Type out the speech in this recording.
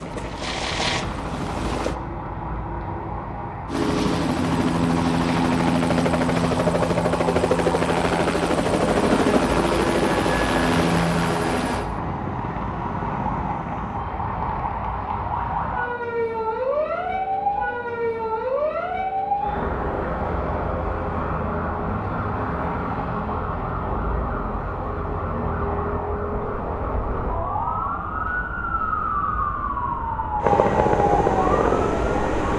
(no speech)